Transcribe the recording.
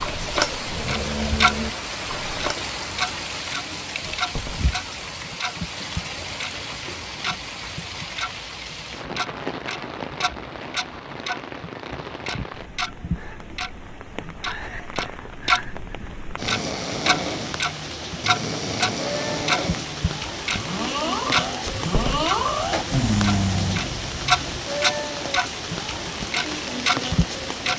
(no speech)